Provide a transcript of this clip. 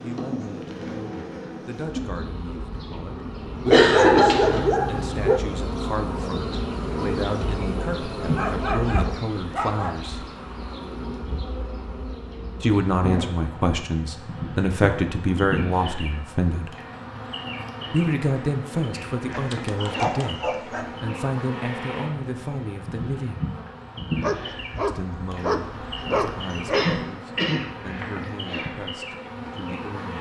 He led them into the building. The Dutch garden you call it, with and statues at the farther front, laid out in the carpet with brilliant colored flowers. She would not answer my questions, and affected to be very lofty and offended. We regard them first for the article of the dead, and find them after only the folly of the living. Austin moaned, his eyes closed, and her hand pressed to the